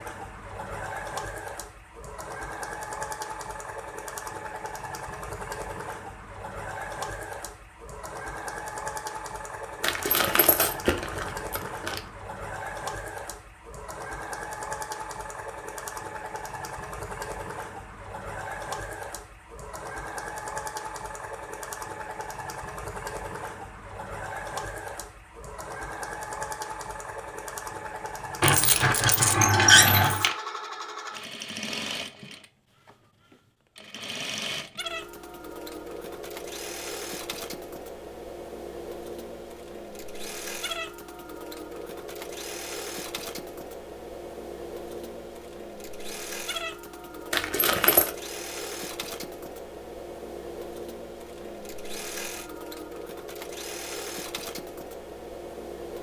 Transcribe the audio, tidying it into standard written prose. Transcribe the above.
(no speech)